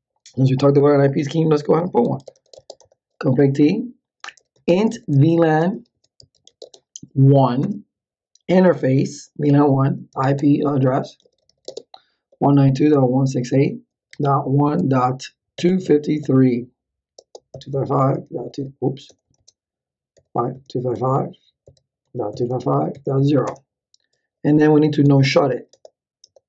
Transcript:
Since we talked about an IP scheme, let's go ahead and put one. Config T, int VLAN 1 interface, VLAN 1 IP address 192.168.1.253.255.255.0. And then we need to no shut it.